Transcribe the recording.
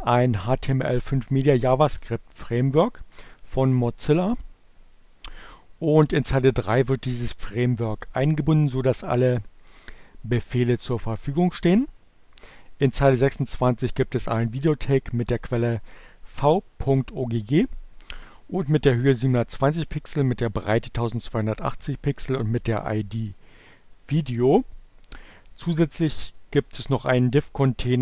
ein HTML5 Media JavaScript Framework von Mozilla. Und in Zeile 3 wird dieses Framework eingebunden, sodass alle Befehle zur Verfügung stehen. In Zeile 26 gibt es einen Videotag mit der Quelle v.ogg und mit der Höhe 720 Pixel, mit der Breite 1280 Pixel und mit der ID Video. Zusätzlich gibt es noch einen Div-Container